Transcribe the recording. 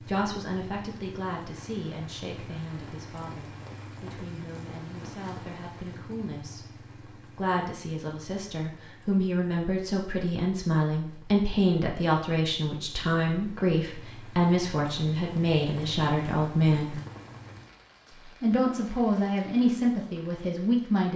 Jos was unaffectedly glad to see and shake the hand of his father, between whom and himself there had been a coolness; glad to see his little sister, whom he remembered so pretty and smiling, and pained at the alteration which time, grief, and misfortune had made in the shattered old man. "And don't suppose I have any sympathy with his weak minded